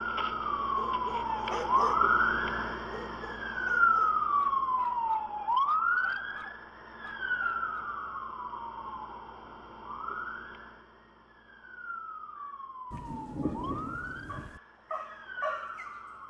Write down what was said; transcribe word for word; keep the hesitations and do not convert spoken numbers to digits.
(no speech)